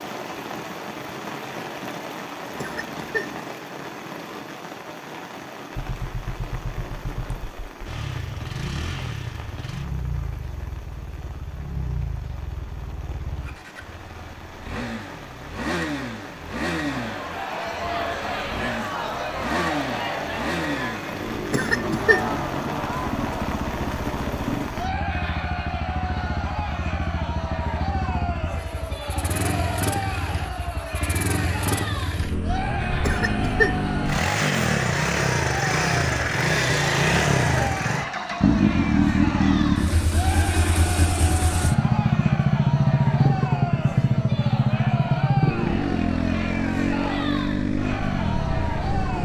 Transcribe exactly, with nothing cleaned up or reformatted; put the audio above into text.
(no speech)